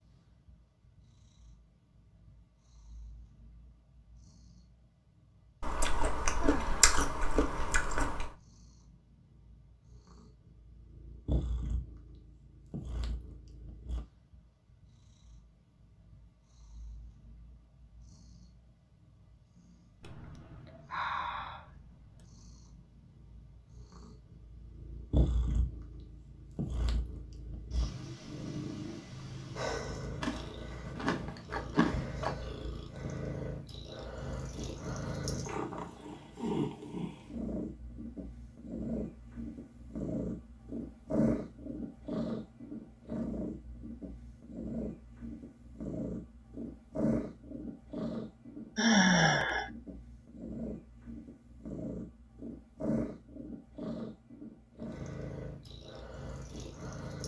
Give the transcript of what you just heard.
(no speech)